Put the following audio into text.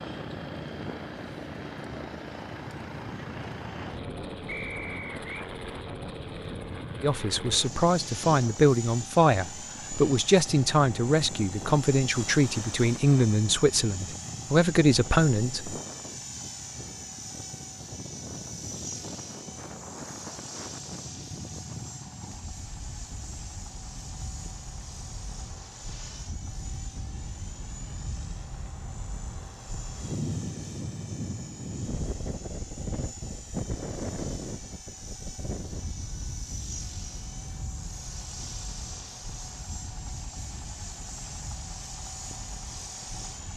The office was surprised to find the building on fire, but was just in time to rescue the confidential treaty between England and Switzerland. However good his opponent,